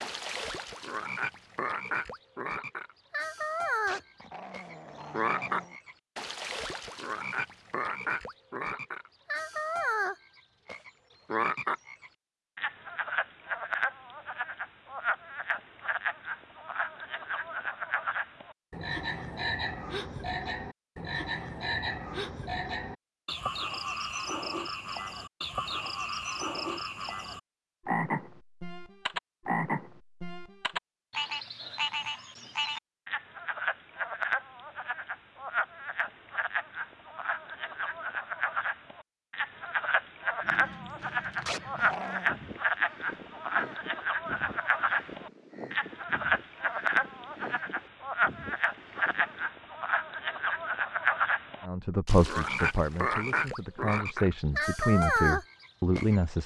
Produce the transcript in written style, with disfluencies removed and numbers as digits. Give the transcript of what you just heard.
To the postage department to listen to the conversations between the two. Absolutely necessary.